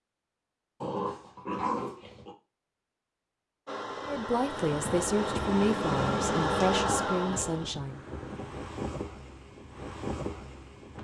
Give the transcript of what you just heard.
Blithely as they searched for mayflowers in the fresh spring sunshine.